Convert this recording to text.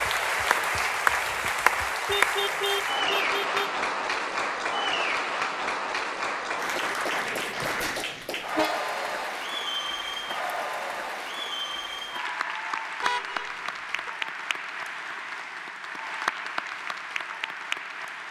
(no speech)